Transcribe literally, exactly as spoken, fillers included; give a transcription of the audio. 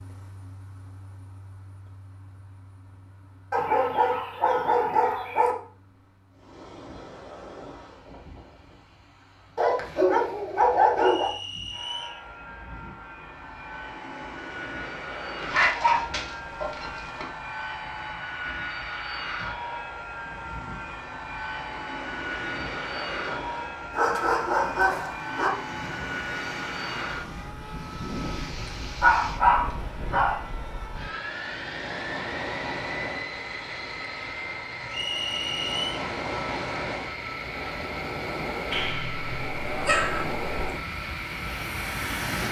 (no speech)